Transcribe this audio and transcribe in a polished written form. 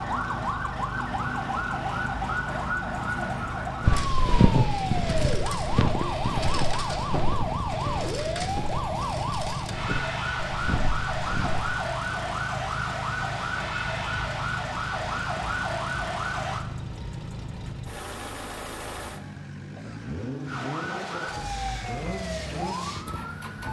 (no speech)